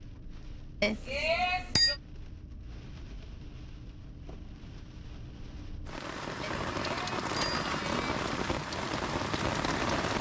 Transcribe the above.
(no speech)